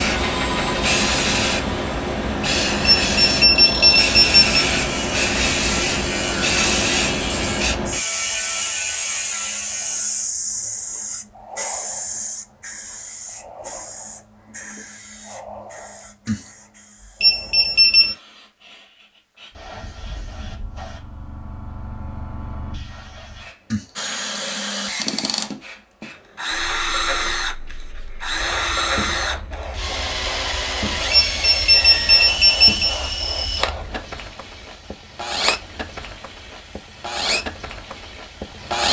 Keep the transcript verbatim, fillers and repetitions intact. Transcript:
(no speech)